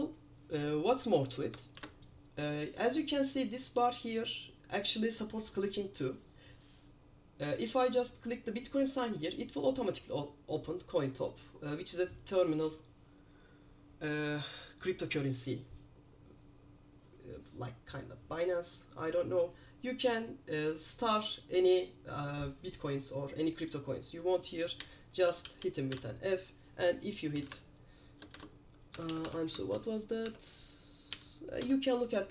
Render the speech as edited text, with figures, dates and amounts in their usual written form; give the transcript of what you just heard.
what's more to it? As you can see, this bar here actually supports clicking too. If I just click the Bitcoin sign here, it will automatically open CoinTop, which is a terminal cryptocurrency, like kind of Binance, I don't know. You can start any Bitcoins or any crypto coins you want here. Just hit them with an F, and if you hit, I'm sorry, what was that? You can look at